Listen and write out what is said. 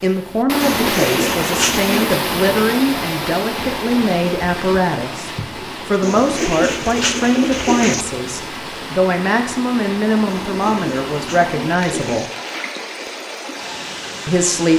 In the corner of the case was a stand of glittering and delicately made apparatus, for the most part quite strange appliances, though a maximum and minimum thermometer was recognizable. His sleep